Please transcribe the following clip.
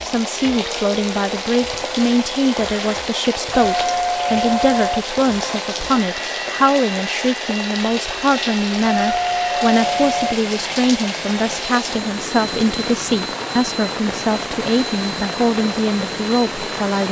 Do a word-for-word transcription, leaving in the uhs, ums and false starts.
some seaweed floating by the brig, he maintained that it was the ship's boat, and endeavoured to throw himself upon it, howling and shrieking in the most heart-rending manner, when I forcibly restrained him from thus casting himself into the sea. Master of himself to aid me by holding the end of the rope while I